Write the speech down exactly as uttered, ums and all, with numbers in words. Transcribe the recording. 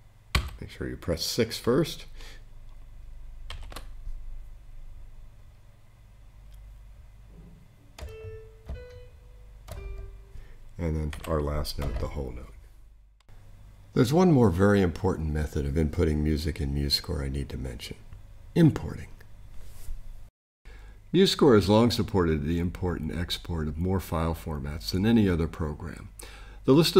Make sure you press six first. And then our last note, the whole note. There's one more very important method of inputting music in MuseScore I need to mention: importing. MuseScore has long supported the import and export of more file formats than any other program. The list of